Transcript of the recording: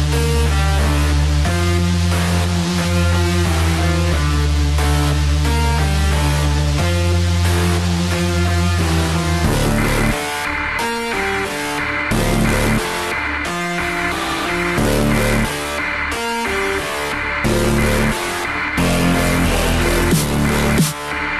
(no speech)